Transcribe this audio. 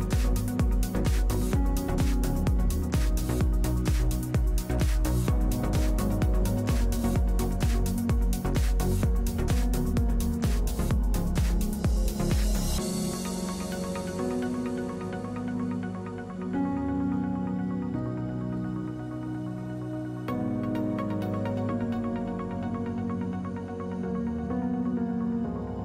(no speech)